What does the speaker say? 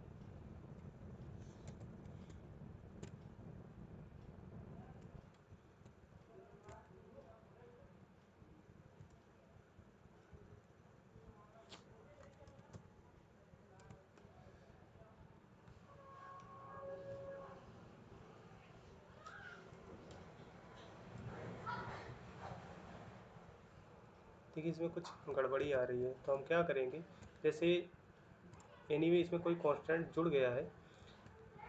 देखिए इसमें कुछ गड़बड़ी आ रही है, तो हम क्या करेंगे, जैसे एनीवे इसमें कोई कांस्टेंट जुड़ गया है,